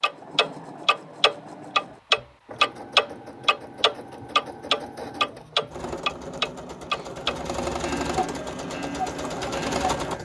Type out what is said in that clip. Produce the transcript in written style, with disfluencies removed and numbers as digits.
(no speech)